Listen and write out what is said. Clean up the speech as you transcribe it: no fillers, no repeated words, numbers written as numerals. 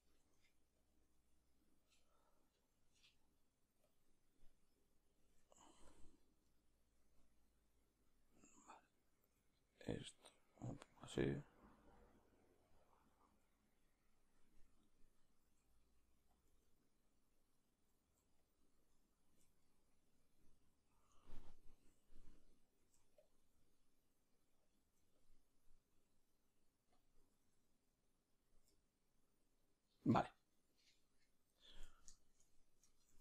Esto, un poco así. Vale.